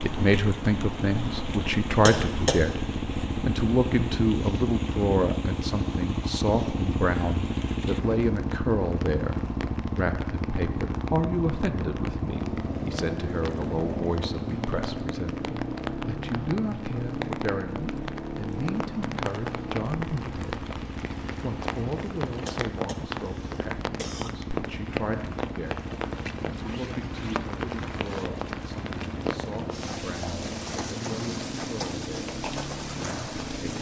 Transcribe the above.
It made her think of things which she tried to forget, and to look into a little drawer at something soft and brown that lay in a curl there, wrapped in paper. "Are you offended with me?" he said to her in a low voice of repressed resentment. "That you do not care for Berryman, and mean to encourage John Dolittle? What's all the world so long as folks are happy?" But she tried to forget, and to look into a little drawer at something soft and brown that lay in a curl there, wrapped in paper.